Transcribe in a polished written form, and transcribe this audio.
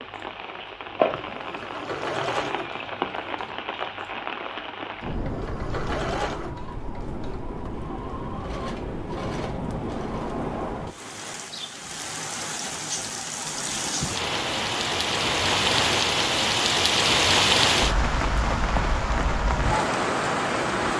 (no speech)